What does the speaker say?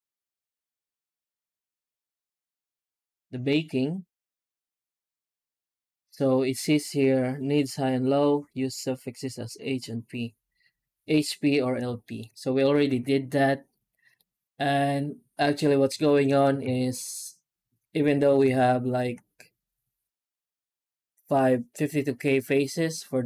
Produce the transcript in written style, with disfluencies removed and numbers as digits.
The baking. So it says here needs high and low, use suffixes as H and P. HP or LP. So we already did that. And actually what's going on is, even though we have like 52K faces for